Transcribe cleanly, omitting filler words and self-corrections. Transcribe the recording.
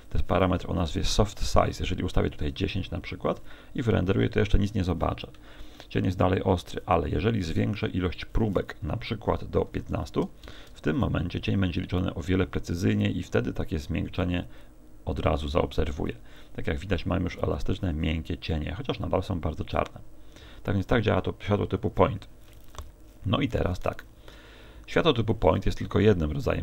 To jest parametr o nazwie soft size. Jeżeli ustawię tutaj 10 na przykład i wyrenderuję, to jeszcze nic nie zobaczę. Cień jest dalej ostry, ale jeżeli zwiększę ilość próbek na przykład do 15, w tym momencie cień będzie liczony o wiele precyzyjniej i wtedy takie zmiękczenie od razu zaobserwuję. Tak jak widać, mamy już elastyczne, miękkie cienie, chociaż nadal są bardzo czarne. Tak więc tak działa to światło typu point. No i teraz tak. Światło typu point jest tylko jednym rodzajem